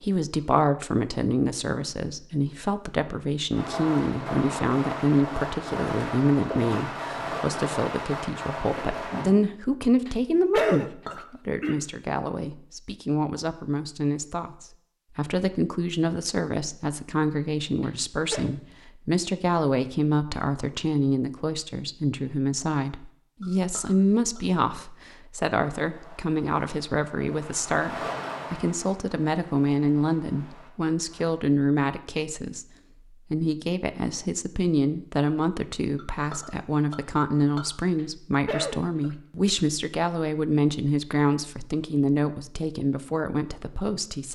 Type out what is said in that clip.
He was debarred from attending the services, and he felt the deprivation keenly when he found that any particularly eminent man was to fill the cathedral pulpit. "Then who can have taken the money?" uttered Mr. Galloway, speaking what was uppermost in his thoughts. After the conclusion of the service, as the congregation were dispersing, Mr. Galloway came up to Arthur Channing in the cloisters and drew him aside. "Yes, I must be off," said Arthur, coming out of his reverie with a start. "I consulted a medical man in London, one skilled in rheumatic cases, and he gave it as his opinion that a month or two passed at one of the continental springs might restore me." "Wish Mr. Galloway would mention his grounds for thinking the note was taken before it went to the post," he